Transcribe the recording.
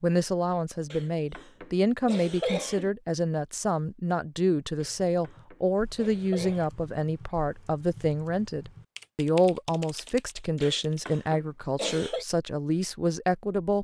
When this allowance has been made, the income may be considered as a net sum not due to the sale or to the using up of any part of the thing rented. The old, almost fixed conditions in agriculture, such a lease was equitable